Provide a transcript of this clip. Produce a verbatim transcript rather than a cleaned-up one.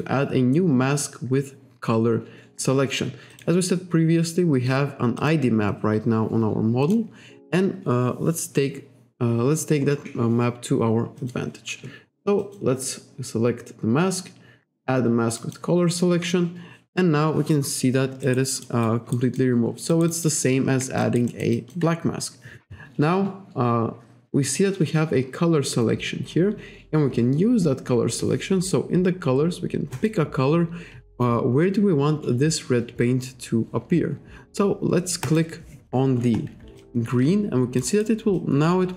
add a new mask with color selection. As we said previously, we have an I D map right now on our model, and uh, let's take uh, let's take that uh, map to our advantage. So let's select the mask, add the mask with color selection, and now we can see that it is uh, completely removed. So it's the same as adding a black mask. Now uh, we see that we have a color selection here, and we can use that color selection. So in the colors, we can pick a color. Uh, where do we want this red paint to appear? So let's click on the green, and we can see that it will now it